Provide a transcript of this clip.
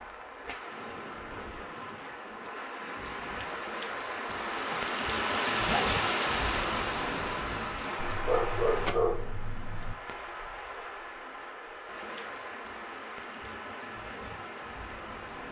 (no speech)